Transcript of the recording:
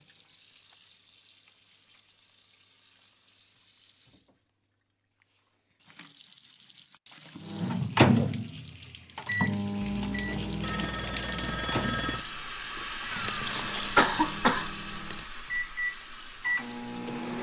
(no speech)